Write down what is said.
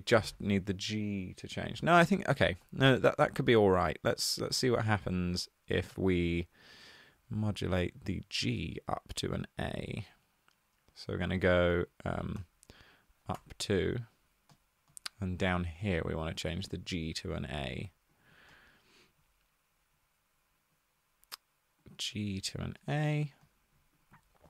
just need the G to change. No, I think, okay, no, that could be all right. Let's see what happens if we modulate the G up to an A. So we're going to go up to, and down here we want to change the G to an A. G to an A.